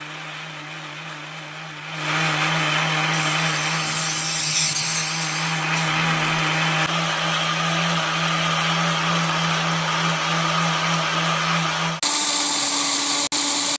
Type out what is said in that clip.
(no speech)